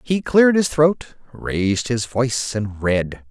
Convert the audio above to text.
He cleared his throat, raised his voice, and read.